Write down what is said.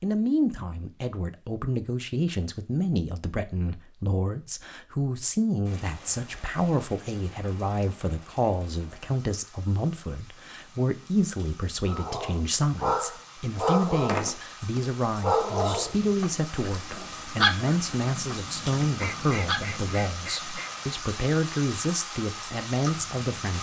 In the meantime Edward opened negotiations with many of the Breton lords, who, seeing that such powerful aid had arrived for the cause of the Countess of Montfort, were easily persuaded to change sides. In a few days these arrived and were speedily set to work, and immense masses of stone were hurled at the walls. It was prepared to resist the advance of the French.